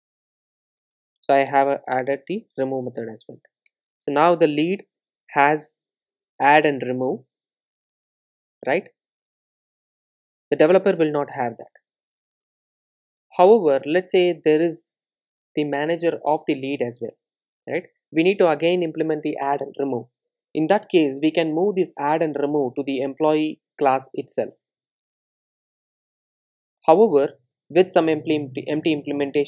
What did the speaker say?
So I have added the remove method as well. So now the lead has add and remove, right? The developer will not have that. However, let's say there is the manager of the lead as well, right? We need to again implement the add and remove. In that case, we can move this add and remove to the employee class itself. However, with some empty implementation,